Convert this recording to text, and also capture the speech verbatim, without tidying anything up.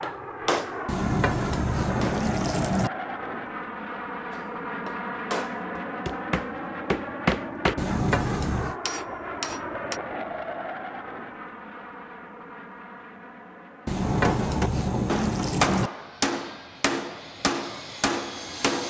(no speech)